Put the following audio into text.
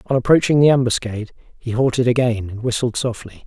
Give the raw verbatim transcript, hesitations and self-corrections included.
On approaching the ambuscade, he halted again and whistled softly.